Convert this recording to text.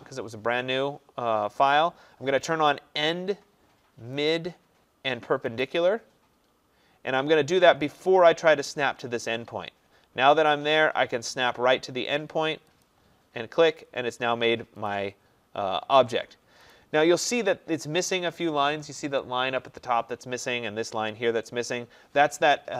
because it was a brand new file. I'm going to turn on end, mid, and perpendicular. And I'm going to do that before I try to snap to this endpoint. Now that I'm there, I can snap right to the endpoint and click, and it's now made my object. Now you'll see that it's missing a few lines. You see that line up at the top that's missing, and this line here that's missing. That's that